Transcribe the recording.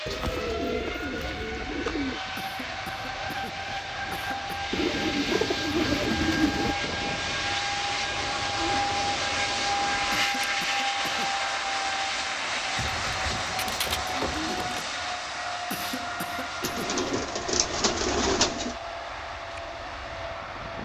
(no speech)